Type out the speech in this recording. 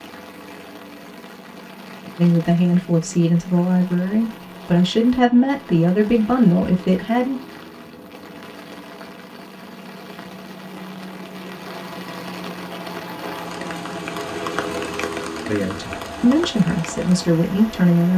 Playing with a handful of seed into the library, but I shouldn't have met the other big bundle if it hadn't. Mention her, said Mr. Whitney, turning around.